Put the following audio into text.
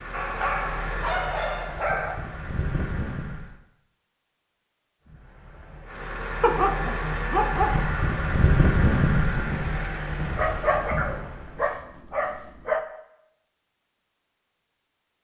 (no speech)